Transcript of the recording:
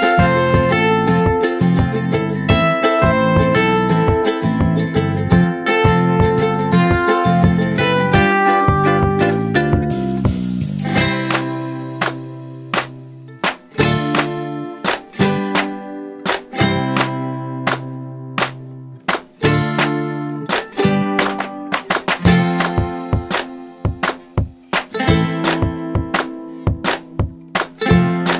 (no speech)